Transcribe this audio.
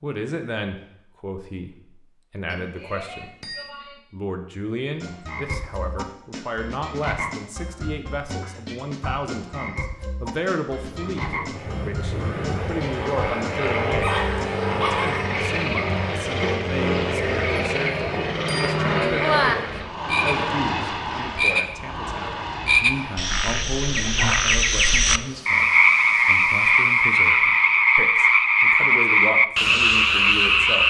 "What is it then?" quoth he, and added the question. Lord Julian, this, however, required not less than 68 vessels of 1,000 tons, a veritable fleet, which, putting New York on the 3rd of May, Meantime, all holy angels fell a blessing on his head, and prosper and preserve him. Fix, and cut away the rock from underneath the wheel itself,